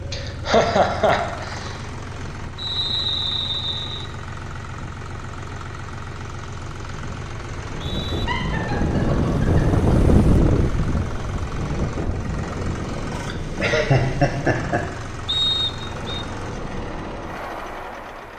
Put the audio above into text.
(no speech)